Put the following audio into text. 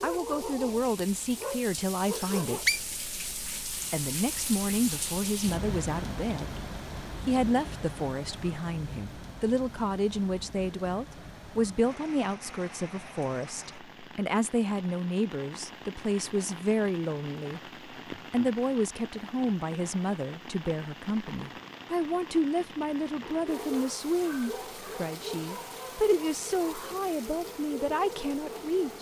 I will go through the world and seek fear till I find it." And the next morning, before his mother was out of bed, he had left the forest behind him. The little cottage in which they dwelt was built on the outskirts of a forest, and as they had no neighbors, the place was very lonely, and the boy was kept at home by his mother to bear her company. "I want to lift my little brother from the swing," cried she, "but it is so high above me that I cannot reach."